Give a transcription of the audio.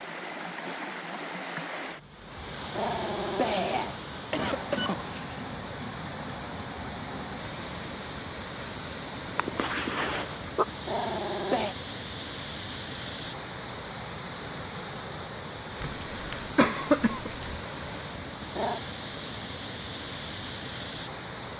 (no speech)